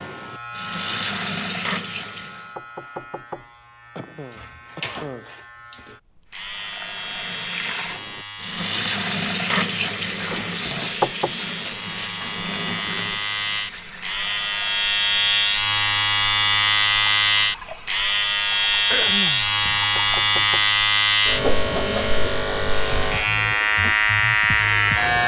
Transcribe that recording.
(no speech)